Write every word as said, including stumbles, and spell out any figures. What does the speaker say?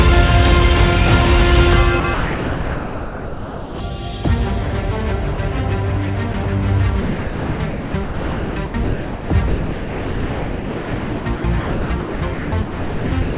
(no speech)